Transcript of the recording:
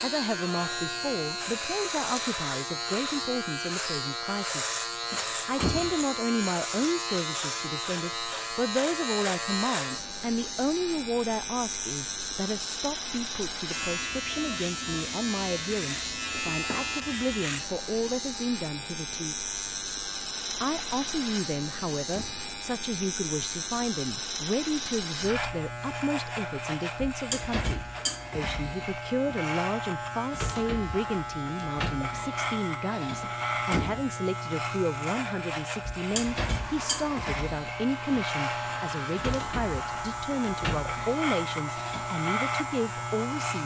As I have remarked before, the point I occupy is of great importance in the present crisis. I tender not only my own services to defend it, but those of all I command, and the only reward I ask is that a stop be put to the proscription against me and my adherents by an act of oblivion for all that has been done hitherto. I offer you them, however, such as you could wish to find them, ready to exert their utmost efforts in defense of the country. Ocean, he procured a large and fast-sailing brigantine mounting 16 guns, and having selected a crew of 160 men, he started without any commission as a regular pirate determined to rob all nations and neither to give or receive